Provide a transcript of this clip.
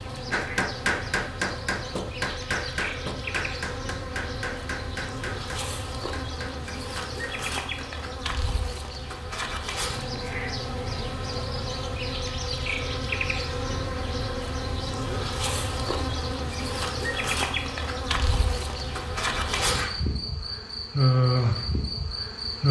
(no speech)